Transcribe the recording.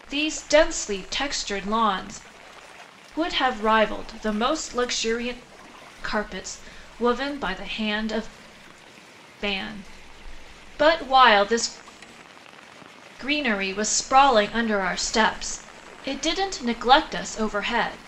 These densely textured lawns would have rivaled the most luxuriant carpets woven by the hand of man. But while this greenery was sprawling under our steps, it didn't neglect us overhead.